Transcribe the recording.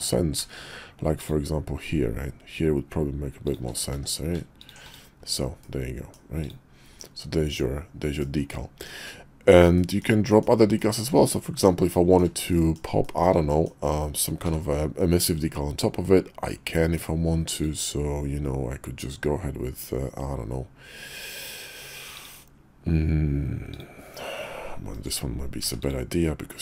sense. Like for example here, right? Here would probably make a bit more sense, right? So there you go, right? So there's your decal. And you can drop other decals as well. So for example, if I wanted to pop, I don't know, some kind of a emissive decal on top of it, I can if I want to. So, you know, I could just go ahead with, I don't know. Well, this one might be a bad idea because